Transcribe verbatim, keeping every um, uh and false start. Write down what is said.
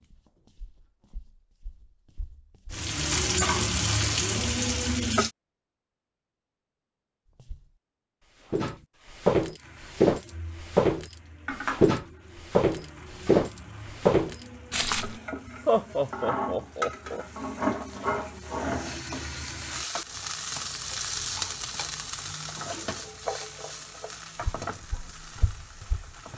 (no speech)